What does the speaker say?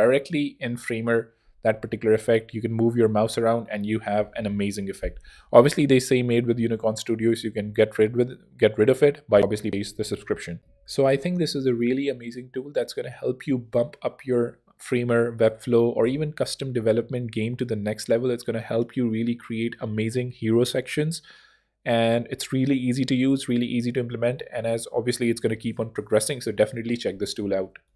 directly in Framer, that particular effect. You can move your mouse around and you have an amazing effect. Obviously, they say made with Unicorn Studio, so you can get rid of it by obviously paying the subscription. So I think this is a really amazing tool that's going to help you bump up your Framer, Webflow, or even custom development game to the next level. It's going to help you really create amazing hero sections. And it's really easy to use, really easy to implement. And as obviously it's going to keep on progressing. So definitely check this tool out.